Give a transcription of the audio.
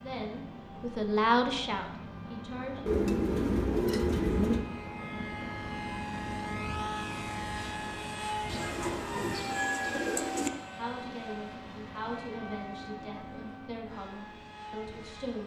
Then, with a loud shout, he charged. How to get away and how to avenge the death of their common, which stood